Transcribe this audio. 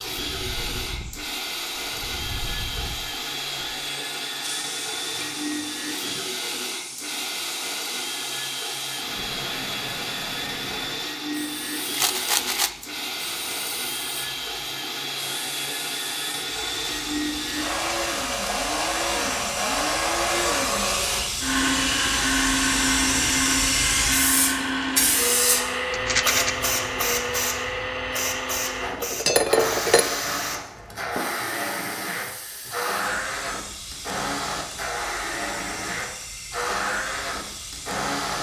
(no speech)